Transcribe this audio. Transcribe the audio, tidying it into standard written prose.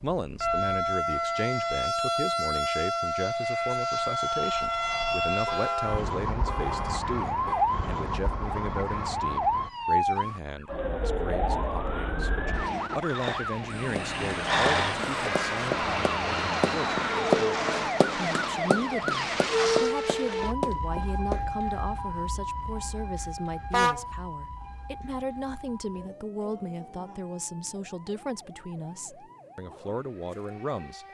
Mullins, the manager of the Exchange Bank, took his morning shave from Jeff as a form of resuscitation, with enough wet towels laid on his face to stew him, and with Jeff moving about in the steam, razor in hand, as gray as an operating surgeon. Utter lack of engineering skill was all that was keeping silent Perhaps she needed him. Perhaps she had wondered why he had not come to offer her such poor service as might be in his power. It mattered nothing to me that the world may have thought there was some social difference between us. A Florida water and rums,